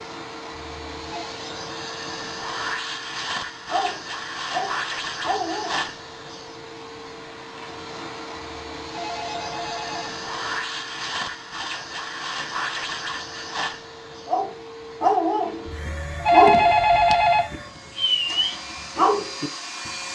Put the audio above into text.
(no speech)